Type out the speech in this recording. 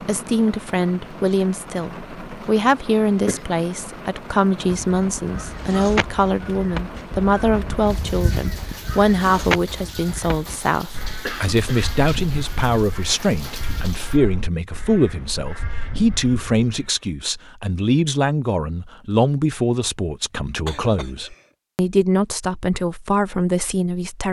Esteemed friend William Still, we have here in this place, at Comegys Munson's, an old coloured woman, the mother of 12 children, one half of which has been sold south. As if misdoubting his power of restraint and fearing to make a fool of himself, he too frames excuse and leaves Llangorren long before the sports come to a close. He did not stop until far from the scene of his terrible